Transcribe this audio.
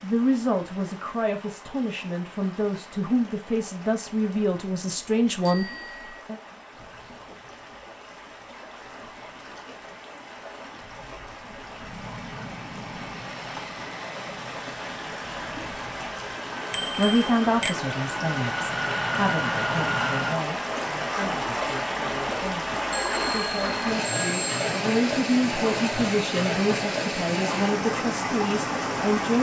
The result was a cry of astonishment from those to whom the face thus revealed was a strange one. Where we found officers in stomachs, covered with purple white, a very important position Bruce occupied as one of the trustees, and